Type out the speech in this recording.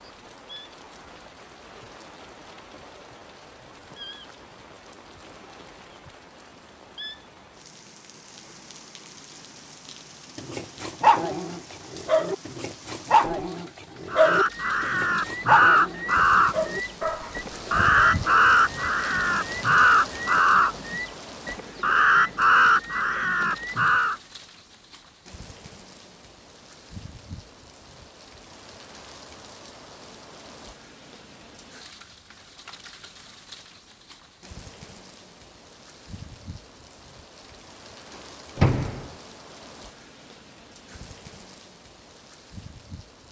(no speech)